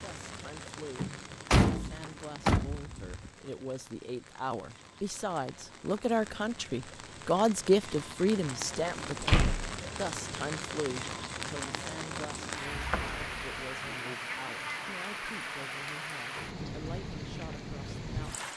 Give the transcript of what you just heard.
I flew. Sandblast winter. It was the 8th hour. Besides, look at our country. God's gift of freedom stamped upon it. Thus, time flew till the sandblast winter. It was the 8th hour. Here I peeped over her head. A lightning shot across the mountain.